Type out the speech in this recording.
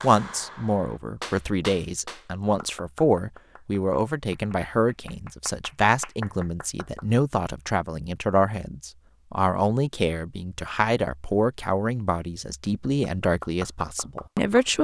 Once, moreover, for 3 days, and once for 4, we were overtaken by hurricanes of such vast inclemency that no thought of traveling entered our heads, our only care being to hide our poor cowering bodies as deeply and darkly as possible. A virtual